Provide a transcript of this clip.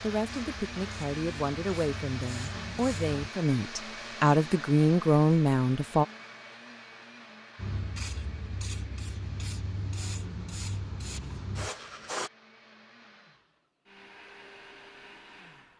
The rest of the picnic party had wandered away from them, or they from it, out of the green-grown mound of fall.